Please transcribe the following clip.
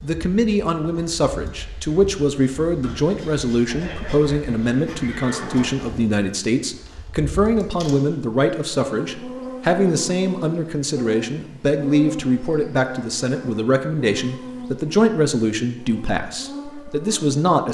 The Committee on Women's Suffrage, to which was referred the joint resolution proposing an amendment to the Constitution of the United States, conferring upon women the right of suffrage, having the same under consideration, beg leave to report it back to the Senate with a recommendation that the joint resolution do pass. That this was not a